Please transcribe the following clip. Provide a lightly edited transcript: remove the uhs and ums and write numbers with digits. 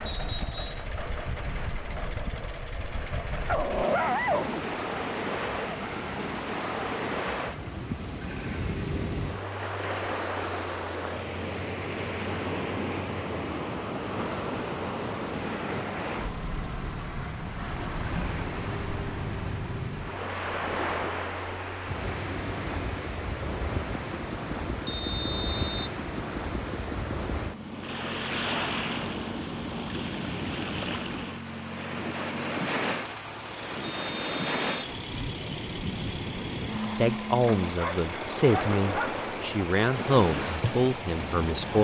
Begged alms of the Satan, she ran home and told him her misfortune.